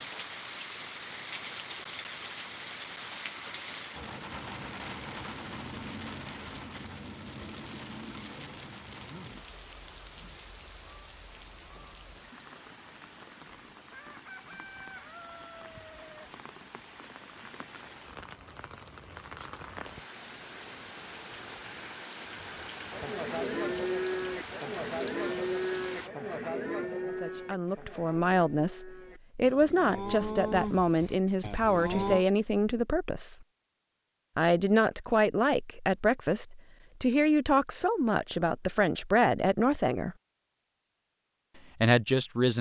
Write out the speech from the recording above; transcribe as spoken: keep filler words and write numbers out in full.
Such unlooked-for mildness, it was not just at that moment in his power to say anything to the purpose. "I did not quite like, at breakfast, to hear you talk so much about the French bread at Northanger." And had just risen